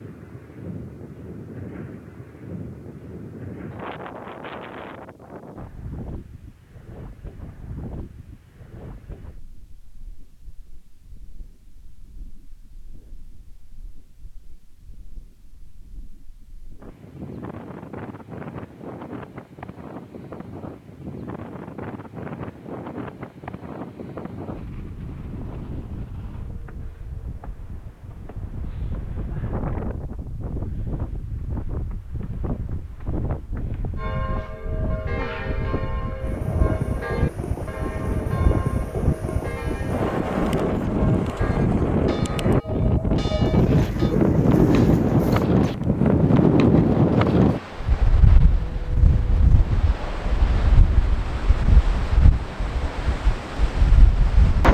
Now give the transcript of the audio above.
(no speech)